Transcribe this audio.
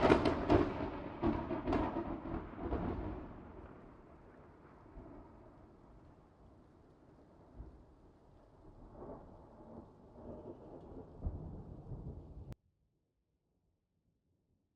(no speech)